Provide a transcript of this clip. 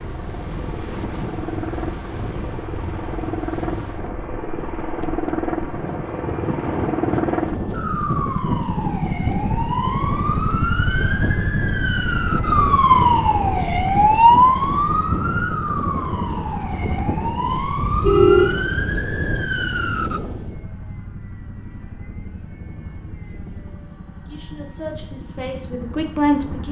Execution of search is faced with a quick plan to begin